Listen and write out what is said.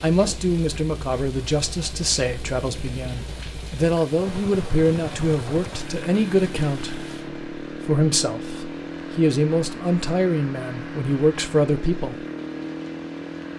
I must do Mr. Micawber the justice to say, Traddles began, that although he would appear not to have worked to any good account for himself, he is a most untiring man when he works for other people.